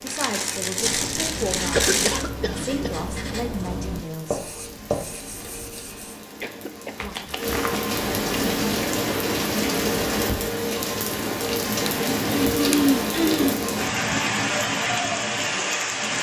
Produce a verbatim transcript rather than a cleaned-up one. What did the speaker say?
Besides, they were good to walk sing grass like nightingales.